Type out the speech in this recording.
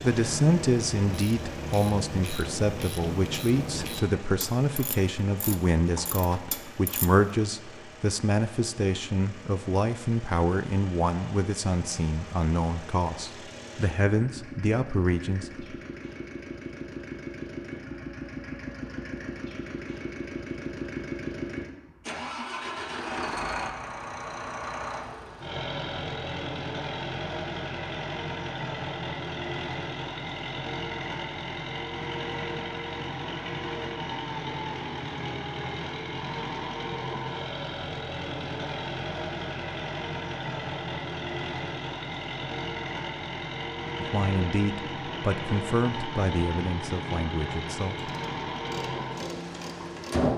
The descent is indeed almost imperceptible, which leads to the personification of the wind as God, which merges this manifestation of life and power in one with its unseen, unknown cause. The heavens, the upper regions, line indeed, but confirmed by the evidence of language itself.